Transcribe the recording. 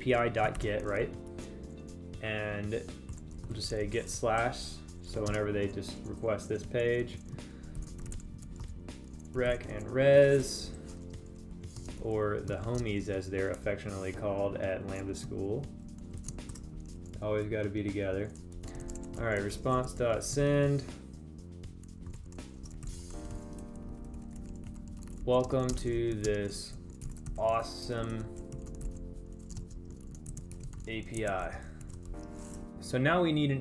pi.get, right? And we'll just say get slash, so whenever they just request this page, rec and res, or the homies as they're affectionately called at Lambda School. Always got to be together. All right, response.send. Welcome to this awesome API. So now we need an